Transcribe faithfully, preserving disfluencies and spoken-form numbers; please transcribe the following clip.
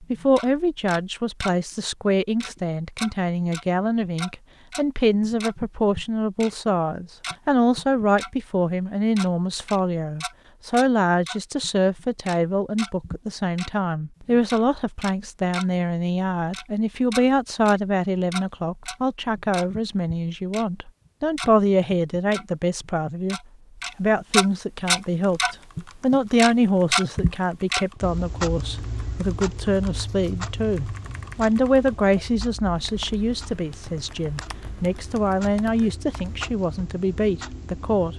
Before every judge was placed a square inkstand containing a gallon of ink and pens of a proportionable size, and also right before him an enormous folio, so large as to serve for table and book at the same time. There is a lot of planks down there in the yard, and if you'll be outside about eleven o'clock, I'll chuck over as many as you want. Don't bother your head, it ain't the best part of you, about things that can't be helped. They're not the only horses that can't be kept on the course, with a good turn of speed too. Wonder whether Gracie's as nice as she used to be, says Jim. Next to Eileen I used to think she wasn't to be beat, the court.